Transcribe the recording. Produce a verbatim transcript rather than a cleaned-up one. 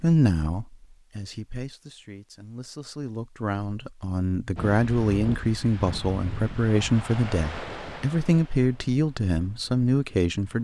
And now, as he paced the streets and listlessly looked round on the gradually increasing bustle and preparation for the day, everything appeared to yield to him some new occasion for